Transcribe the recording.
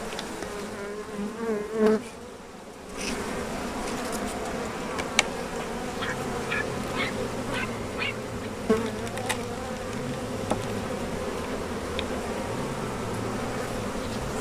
(no speech)